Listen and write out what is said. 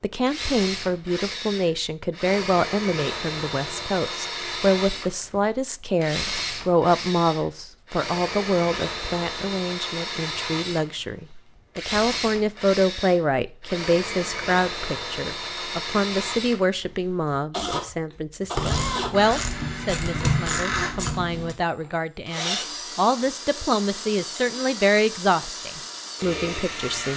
The campaign for a beautiful nation could very well emanate from the West Coast, where with the slightest care grow up models for all the world of plant arrangement and tree luxury. The California photo playwright conveys his crowd picture upon the city-worshipping mobs of San Francisco. "Well," said Mrs. Munger, complying without regard to Annie, "all this diplomacy is certainly very exhausting." Moving picture scene.